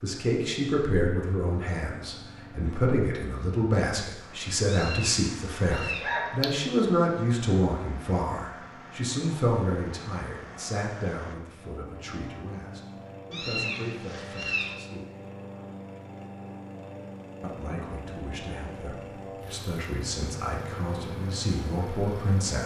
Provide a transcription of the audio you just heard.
was cake she prepared with her own hands, and putting it in a little basket, she set out to seek the fairy. But as she was not used to walking far, she soon felt very tired and sat down at the foot of a tree to rest, and presently fell fast asleep. Not likely to wish to help them, especially since I'd constantly seen your poor princess